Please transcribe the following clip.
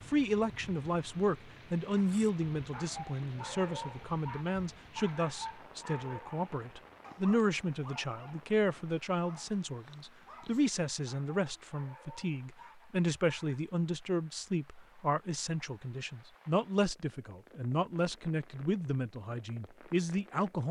Free election of life's work and unyielding mental discipline in the service of the common demands should thus steadily cooperate. The nourishment of the child, the care for the child's sense organs, the recesses and the rest from fatigue, and especially the undisturbed sleep are essential conditions. Not less difficult and not less connected with the mental hygiene is the alcohol